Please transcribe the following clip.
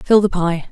Fill the pie.